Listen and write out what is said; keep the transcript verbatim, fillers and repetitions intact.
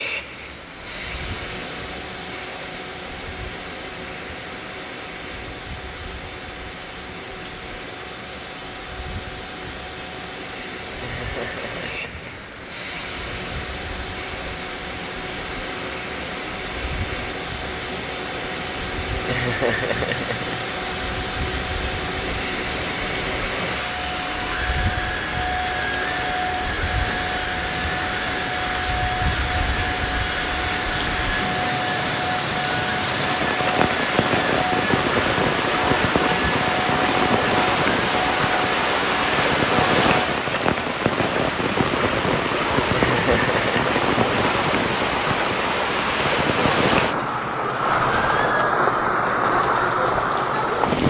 (no speech)